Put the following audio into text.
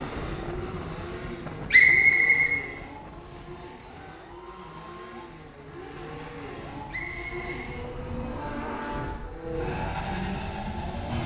(no speech)